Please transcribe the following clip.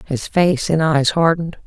His face and eyes hardened.